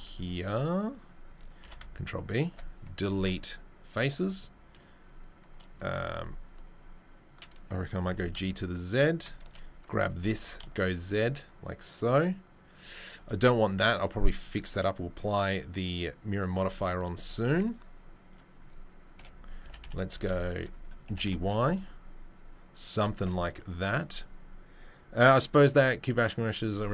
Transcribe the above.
here. Control B. Delete faces. I reckon I might go G to the Z. Grab this, go Z, like so. I don't want that. I'll probably fix that up. We'll apply the mirror modifier on soon. Let's go GY. Something like that. I suppose that Kuvashka meshes are